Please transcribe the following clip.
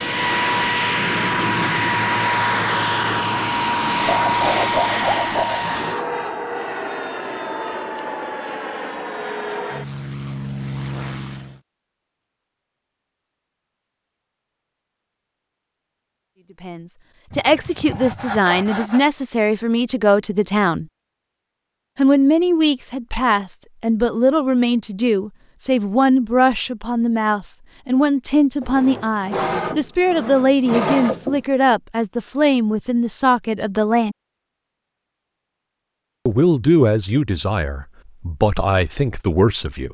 It depends. To execute this design, it is necessary for me to go to the town. And when many weeks had passed, and but little remained to do, save one brush upon the mouth, and one tint upon the eye, the spirit of the lady again flickered up as the flame within the socket of the lamp. I will do as you desire, but I think the worse of you.